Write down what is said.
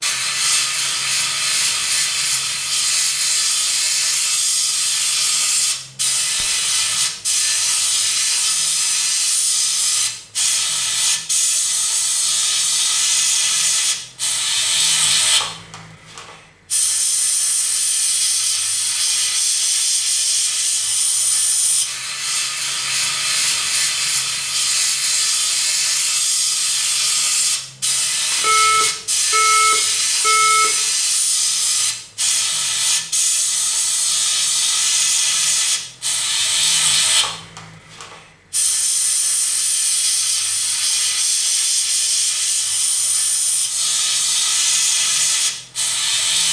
(no speech)